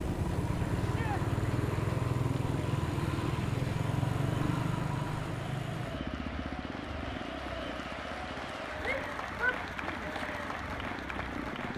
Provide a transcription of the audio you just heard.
(no speech)